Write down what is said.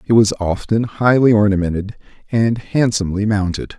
It was often highly ornamented and handsomely mounted.